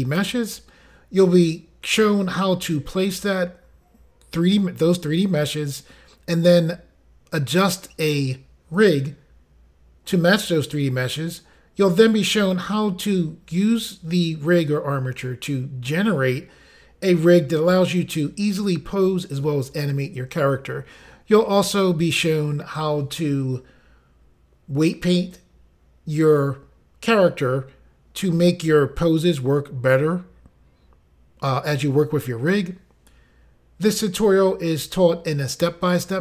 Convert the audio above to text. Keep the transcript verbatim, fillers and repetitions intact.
meshes, you'll be shown how to place that three D, those three D meshes, and then adjust a rig to match those three D meshes. You'll then be shown how to use the rig or armature to generate a rig that allows you to easily pose as well as animate your character. You'll also be shown how to weight paint your character to make your poses work better uh, as you work with your rig. This tutorial is taught in a step-by-step